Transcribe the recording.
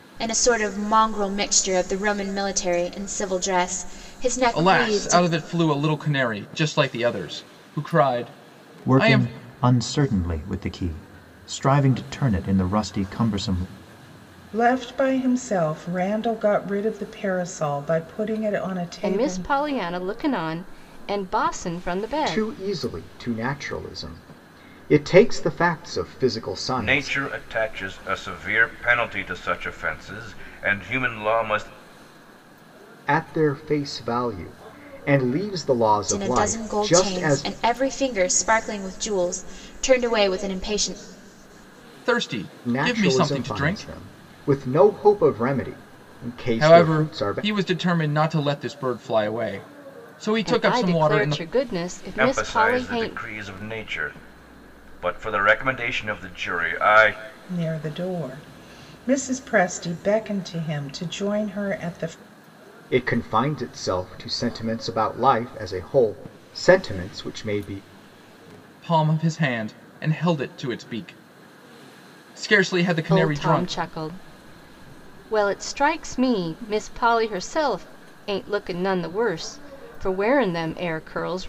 in a sort of mongrel mixture of the Roman military and civil dress. His neck breathed. Out of it flew a little canary, just like the others, who cried, working uncertainly with the key, striving to turn it in the rusty, cumbersome... Left by himself, Randall got rid of the parasol by putting it on a table. And Miss Pollyanna looking on, and bossing from the bed. Too easily to naturalism. It takes the facts of physical science. Nature attaches a severe penalty to such offenses, and human law must... at their face value, and leaves the laws of life, a dozen gold chains, and every finger sparkling with jewels, turned away with an impatient... Thirsty, give me something to drink. Them, with no hope of remedy, in case however, he was determined not to let this bird fly away. So he took up some water and your goodness, if emphasize the decrees of nature. But for the recommendation of the jury, I... Near the door, Mrs. Presty beckoned to him to join her at the... It confines itself to sentiments about life as a whole, sentiments which may be... palm of his hand, and held it to its beak. Scarcely had the canary drunk... Tom chuckled. Well, it strikes me Miss Polly herself ain't looking none the worse for wearing them air curls